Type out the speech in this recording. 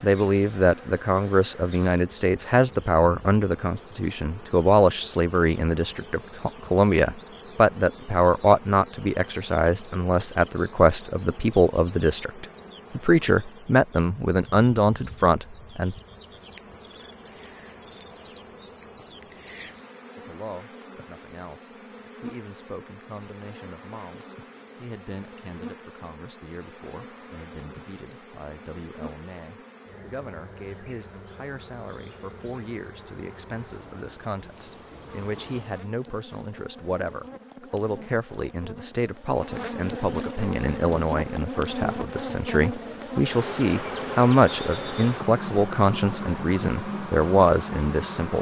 They believe that the Congress of the United States has the power under the Constitution to abolish slavery in the District of Columbia, but that the power ought not to be exercised unless at the request of the people of the district. The preacher met them with an undaunted front and the law, but nothing else. He even spoke in condemnation of mobs. He had been a candidate for Congress the year before and had been defeated by W.L. Ney. The governor gave his entire salary for 4 years to the expenses of this contest, in which he had no personal interest whatever, a little carefully into the state of politics and public opinion in Illinois in the first half of this century, we shall see how much of inflexible conscience and reason there was in this simple